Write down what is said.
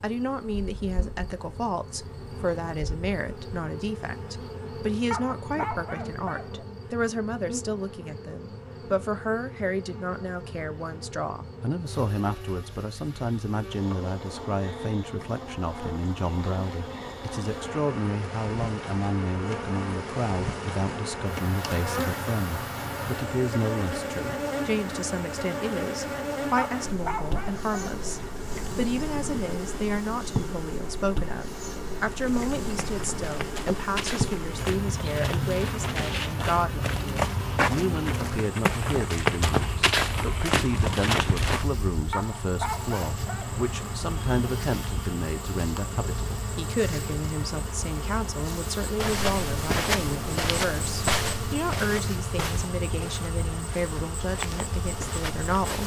I do not mean that he has ethical faults, for that is a merit, not a defect. But he is not quite perfect in art. There was her mother still looking at them, but for her, Harry did not now care one straw. I never saw him afterwards, but I sometimes imagine that I descry a faint reflection of him in John Browdie. It is extraordinary how long a man may look among the crowd without discovering the face of a friend, but it is no less true. James, to some extent, is quite estimable and harmless, but even as it is, they are not to be wholly unspoken of. After a moment he stood still, and passed his fingers through his hair and graved his head in godlike view. Newman appeared not to hear these remarks, but preceded them to a couple of rooms on the first floor, which some kind of attempt had been made to render habitable. He could have given himself the same counsel, and would certainly live longer by day in the reverse. Do not urge these things in mitigation of any unfavorable judgment against the later novel.